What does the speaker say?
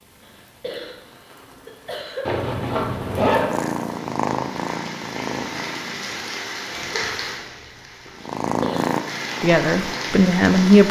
Together. Bin wir haben hier